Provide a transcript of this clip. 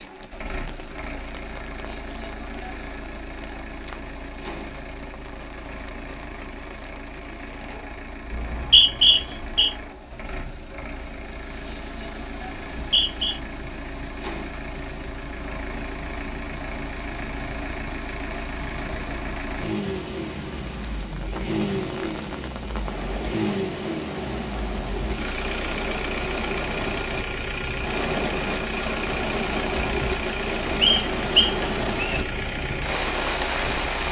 (no speech)